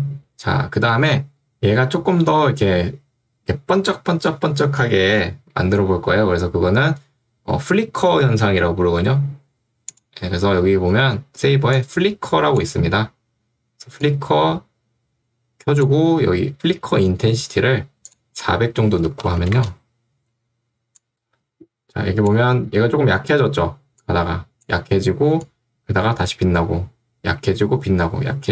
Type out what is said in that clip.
자, 그 다음에 얘가 조금 더 이렇게 번쩍번쩍하게 만들어 볼 거예요. 그래서 그거는 플리커 현상이라고 부르거든요. 네, 그래서 여기 보면 세이버에 플리커라고 있습니다. 플리커 켜주고 여기 플리커 인텐시티를 400 정도 넣고 하면요. 자, 여기 보면 얘가 조금 약해졌죠. 하다가 약해지고 그러다가 다시 빛나고 약해지고 빛나고